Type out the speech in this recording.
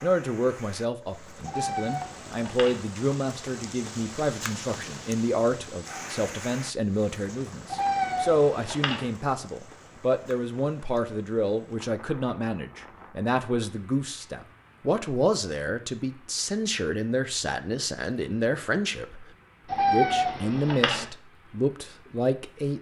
In order to work myself up in discipline, I employed the drill master to give me private instruction in the art of self-defense and military movements. So I soon became passable, but there was one part of the drill which I could not manage, and that was the goose step. What was there to be censured in their sadness and in their friendship? Which, in the mist, looked like a